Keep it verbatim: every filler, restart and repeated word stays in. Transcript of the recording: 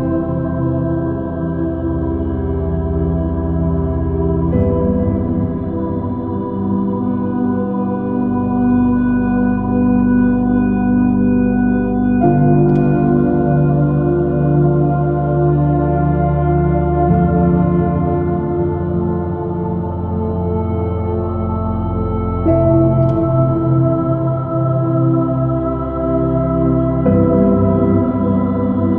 (no speech)